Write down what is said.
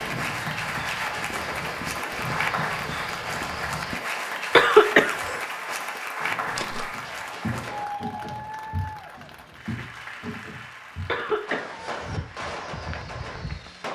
(no speech)